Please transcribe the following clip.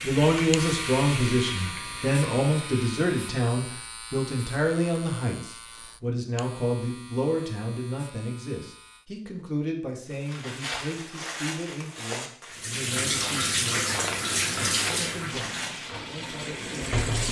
Boulogne was a strong position, then almost a deserted town, built entirely on the heights. What is now called the Lower Town did not then exist. He concluded by saying that he placed his evil influence in the Majesty's